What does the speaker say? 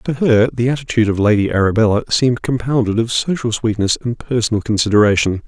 To her, the attitude of Lady Arabella seemed compounded of social sweetness and personal consideration.